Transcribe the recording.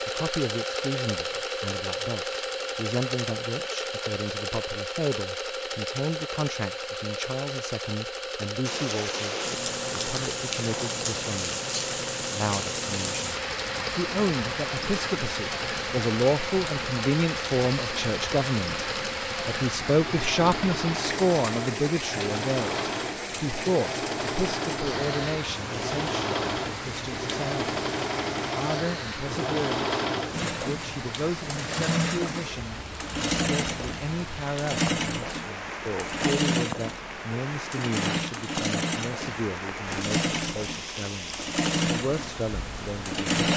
a copy of the exclusion book and the black belt, resembling that which, according to the popular fable, contained the contract between Charles II and Lucy Walters, was publicly committed to the flames. Loud acclamation. He owned that episcopacy was a lawful and convenient form of church government, but he spoke with sharpness and scorn of the bigotry of those who thought episcopal ordination essential in Christian society. Ardour and perseverance with which he devoted himself to his mission had scarcely any parallel in history. All clearly was that no misdemeanour should be punished more severely than the most atrocious felony. The worst felons were only guilty